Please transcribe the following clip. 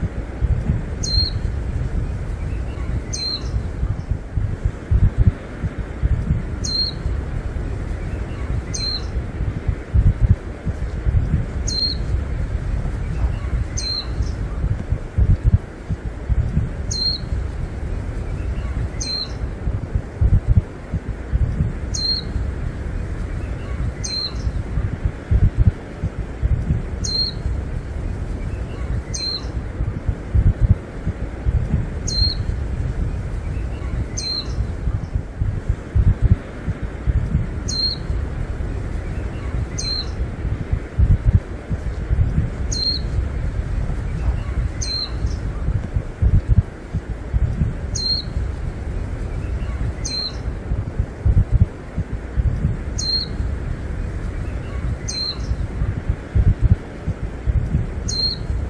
(no speech)